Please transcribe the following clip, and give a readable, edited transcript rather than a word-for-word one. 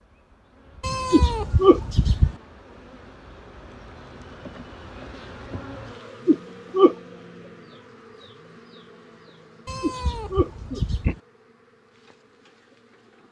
(no speech)